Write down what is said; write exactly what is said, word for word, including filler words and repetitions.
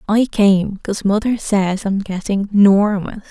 I came because Mother says I'm getting enormous.